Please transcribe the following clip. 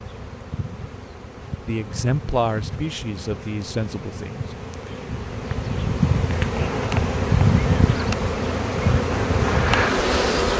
The exemplar species of these sensible things.